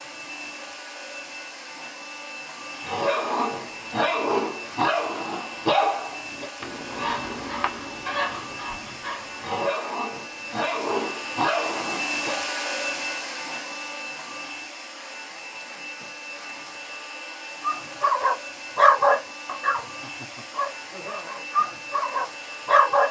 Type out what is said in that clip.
(no speech)